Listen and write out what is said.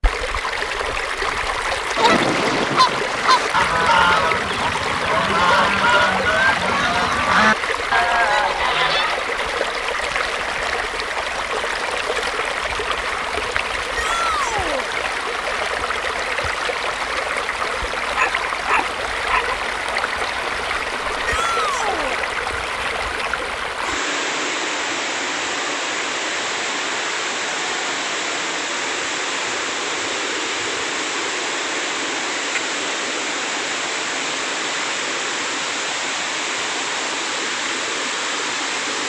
(no speech)